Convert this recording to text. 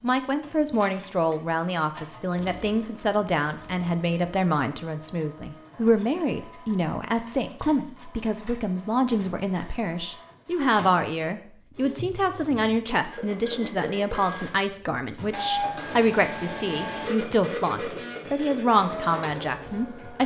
Mike went for his morning stroll around the office feeling that things had settled down and had made up their mind to run smoothly. We were married, you know, at St. Clement's because Wickham's lodgings were in that parish. You have our ear. You would seem to have something on your chest in addition to that Neapolitan ice garment, which, I regret to see, you still flaunt. But he is wronged, Comrade Jackson.